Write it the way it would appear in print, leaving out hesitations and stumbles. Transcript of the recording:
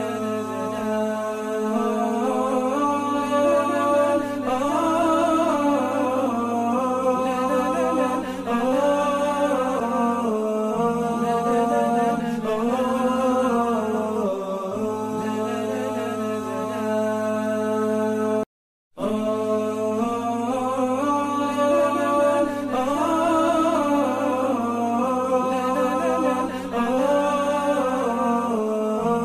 (no speech)